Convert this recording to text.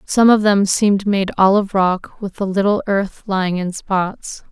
Some of them seemed made all of rock, with a little earth lying in spots.